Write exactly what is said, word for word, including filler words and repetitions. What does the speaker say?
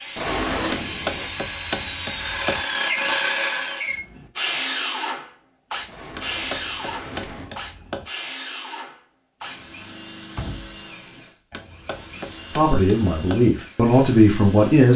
Property of my belief, but ought to be from what is